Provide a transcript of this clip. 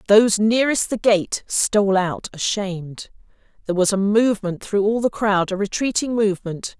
Those nearest the gate stole out ashamed. There was a movement through all the crowd, a retreating movement.